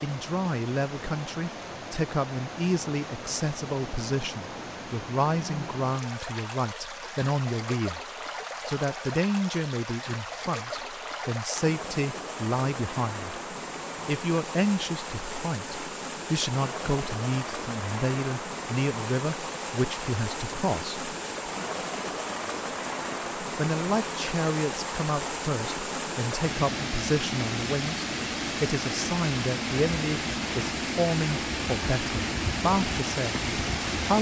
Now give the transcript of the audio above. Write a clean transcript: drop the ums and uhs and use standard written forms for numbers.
In dry, level country, take up an easily accessible position with rising ground to your right and on your rear, so that the danger may be in front and safety lie behind. If you are anxious to fight, you should not go to meet the invader near a river which he has to cross. When the light chariots come out first and take up a position on the wings, it is a sign that the enemy is forming for battle. Ba He said, "How